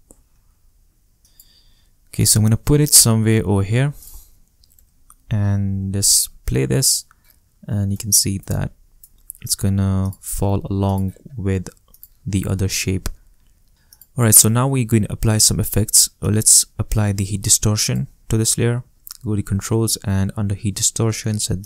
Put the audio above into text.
Okay, so I'm going to put it somewhere over here and just play this, and you can see that it's gonna fall along with the other shape. Alright, so now we're going to apply some effects. Let's apply the heat distortion to this layer. Go to controls and under heat distortion set